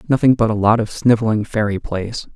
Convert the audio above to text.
Nothing but a lot of sniveling fairy plays.